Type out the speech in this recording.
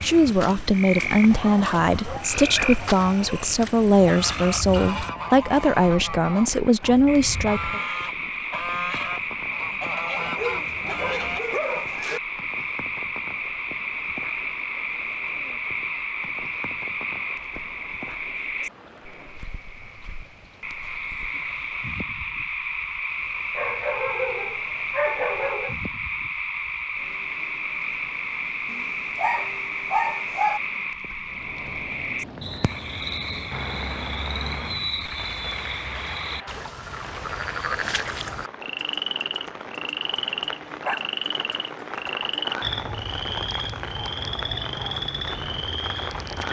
Shoes were often made of untanned hide, stitched with thongs with several layers for a sole. Like other Irish garments, it was generally striped.